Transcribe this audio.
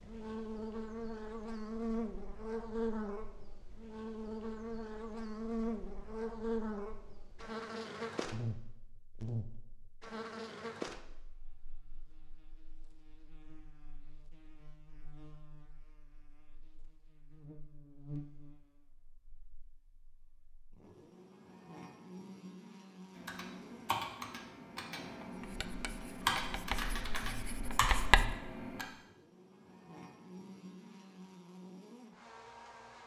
(no speech)